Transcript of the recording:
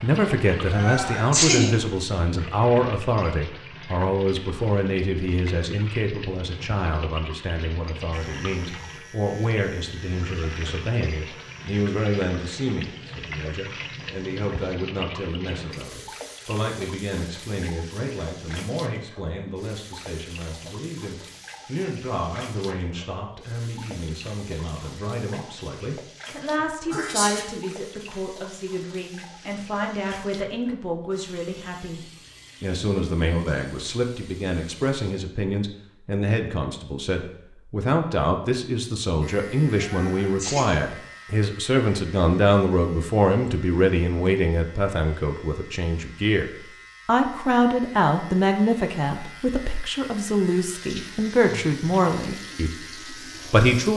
Never forget that unless the outward and visible signs of our authority are always before a native, he is as incapable as a child of understanding what authority means, or where is the danger of disobeying it. He was very glad to see me, said the Major, and he hoped I would not tell the mess about it. Politely began explaining at great length, and the more he explained, the less the station master believed him. Near dark, the rain stopped, and the evening sun came out and dried him up slightly. At last he decided to visit the court of Sigurd Ring and find out whether Ingeborg was really happy. As soon as the mailbag was slipped, he began expressing his opinions, and the head constable said, "Without doubt, this is the soldier, Englishman, we require." His servants had gone down the road before him to be ready and waiting at Pathankote with a change of gear. I crowded out the Magnificat with a picture of Zaluski and Gertrude Morley. But he truly